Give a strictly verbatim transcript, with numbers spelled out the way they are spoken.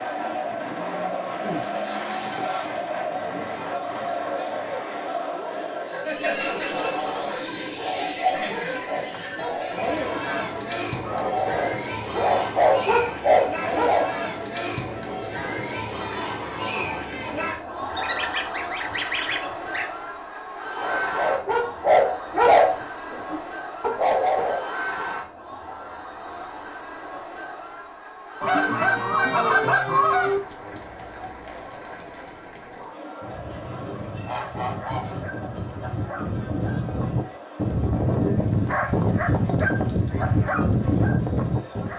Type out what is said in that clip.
(no speech)